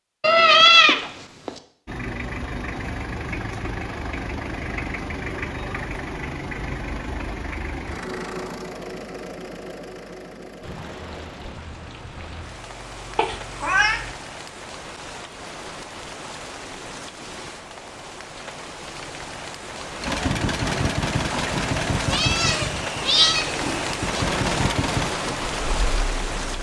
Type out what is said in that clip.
(no speech)